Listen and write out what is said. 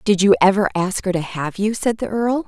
"Did you ever ask her to have you?" said the Earl.